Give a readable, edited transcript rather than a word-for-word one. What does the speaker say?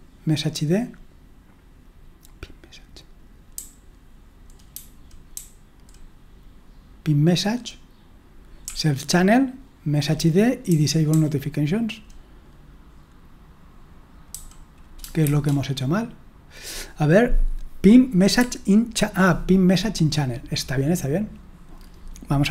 Mesh HD. Pin message, self channel, Mesh HD y disable notifications. ¿Qué es lo que hemos hecho mal? A ver, pin message in channel. Está bien, está bien. Vamos a